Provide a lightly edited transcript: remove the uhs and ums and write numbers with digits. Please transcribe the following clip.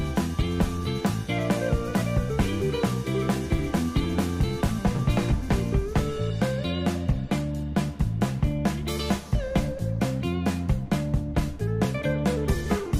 (no speech)